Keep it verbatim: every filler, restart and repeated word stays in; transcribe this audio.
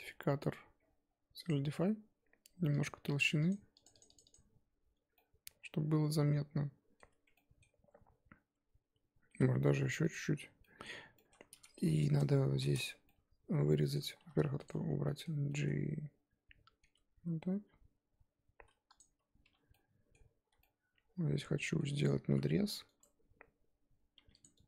идентификатор Solidify, немножко толщины, чтобы было заметно. Может, даже еще чуть-чуть. И надо здесь вырезать, во-первых, это убрать G. Вот так. Здесь хочу сделать надрез.